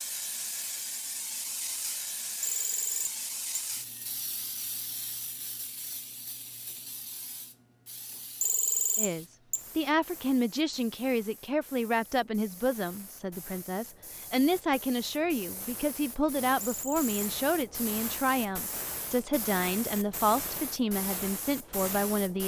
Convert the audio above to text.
The African magician carries it carefully wrapped up in his bosom, said the princess, and this I can assure you, because he pulled it out before me and showed it to me in triumph. Thus had dined, and the false Fatima had been sent for by one of the